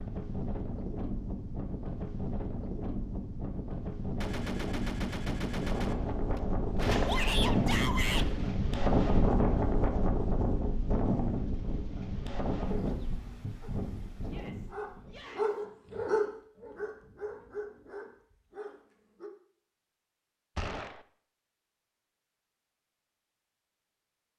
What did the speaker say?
(no speech)